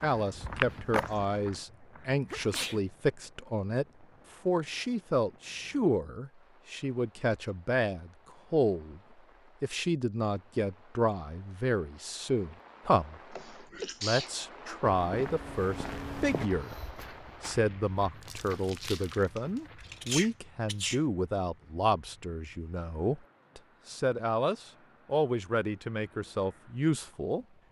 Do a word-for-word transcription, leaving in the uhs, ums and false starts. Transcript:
Alice kept her eyes anxiously fixed on it, for she felt sure she would catch a bad cold if she did not get dry very soon. Come, let's try the first figure, said the Mock Turtle to the Gryphon. We can do without lobsters, you know, said Alice, always ready to make herself useful.